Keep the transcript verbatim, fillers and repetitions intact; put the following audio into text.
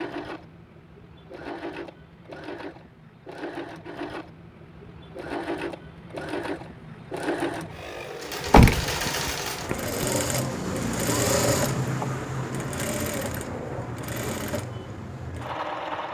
(no speech)